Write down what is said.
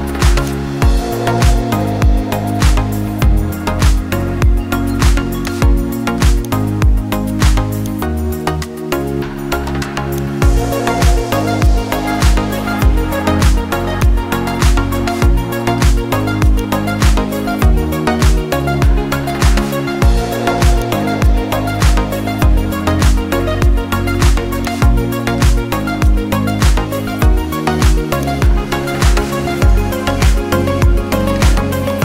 (no speech)